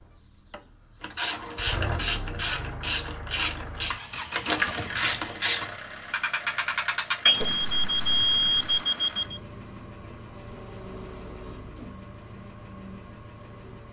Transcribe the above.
(no speech)